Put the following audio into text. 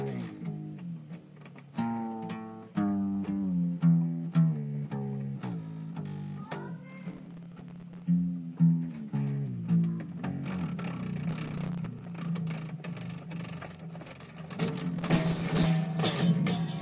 (no speech)